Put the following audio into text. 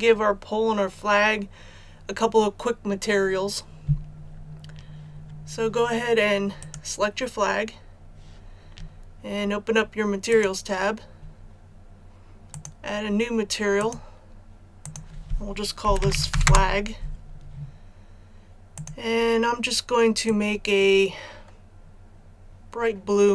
give our pole and our flag a couple of quick materials. So go ahead and select your flag and open up your materials tab. Add a new material. We'll just call this flag. And I'm just going to make a bright blue